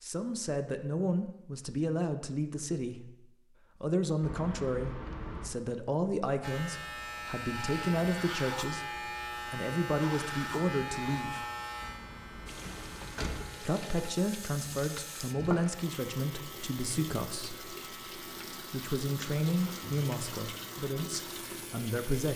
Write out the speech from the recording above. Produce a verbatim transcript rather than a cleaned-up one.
Some said that no one was to be allowed to leave the city. Others, on the contrary, said that all the icons had been taken out of the churches and everybody was to be ordered to leave. Count Petya transferred from Obolensky's regiment to Besukov's, which was in training near Moscow, and their possession.